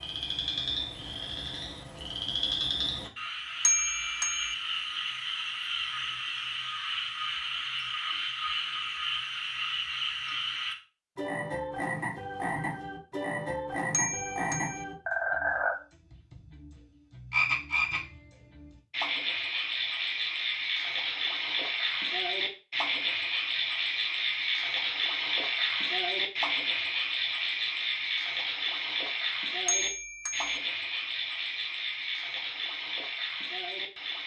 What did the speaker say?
(no speech)